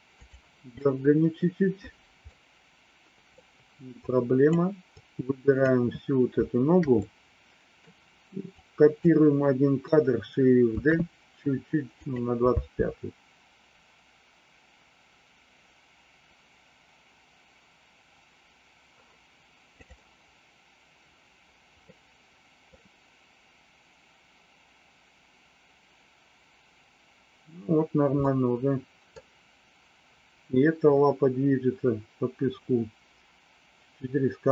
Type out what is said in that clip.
Дерганью чуть-чуть. Проблема. Выбираем всю вот эту ногу. Копируем один кадр, Shift D, чуть-чуть на 25. Вот нормально уже. И эта лапа движется по песку. Чуть рисковато.